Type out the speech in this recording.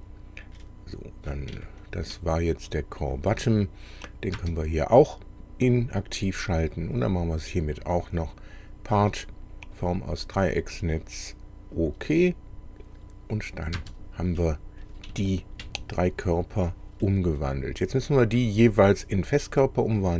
So, dann, das war jetzt der Core Button. Den können wir hier auch inaktiv schalten. Und dann machen wir es hiermit auch noch. Part, Form aus Dreiecksnetz, OK. Und dann haben wir die 3 Körper umgewandelt. Jetzt müssen wir die jeweils in Festkörper umwandeln.